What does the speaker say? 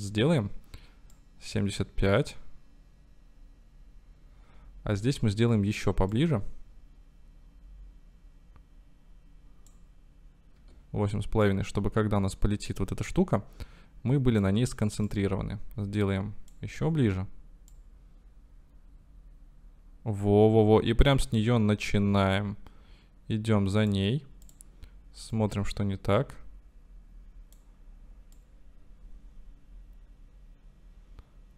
сделаем 75. А здесь мы сделаем еще поближе. 8,5, чтобы когда у нас полетит вот эта штука, мы были на ней сконцентрированы. Сделаем еще ближе. Во-во-во. И прям с нее начинаем. Идем за ней. Смотрим, что не так.